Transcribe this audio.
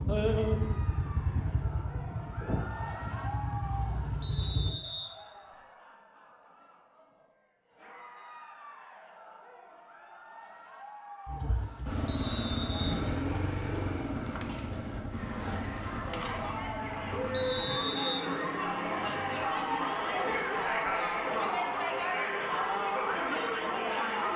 Um,